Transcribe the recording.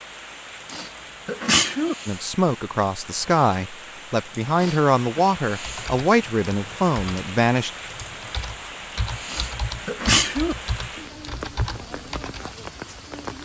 Of smoke across the sky, left behind her on the water a white ribbon of foam that vanished.